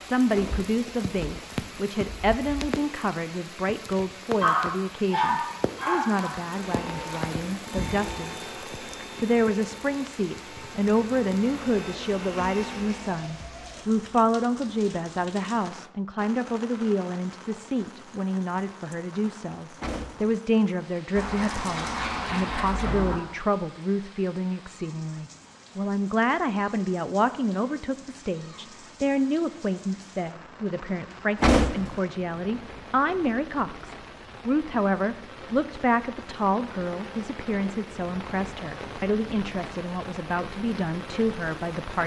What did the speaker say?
Somebody produced a vase, which had evidently been covered with bright gold foil for the occasion. It was not a bad wagon to ride in, though dusty, for there was a spring seat, and over it a new hood to shield the riders from the sun. Ruth followed Uncle Jabez out of the house and climbed up over the wheel and into the seat when he nodded for her to do so. There was danger of their drifting apart, and the possibility troubled Ruth Fielding exceedingly. "Well, I'm glad I happened to be out walking and overtook the stage," their new acquaintance said, with apparent frankness and cordiality. "I'm Mary Cox." Ruth, however, looked back at the tall girl whose appearance had so impressed her, vitally interested in what was about to be done to her by the party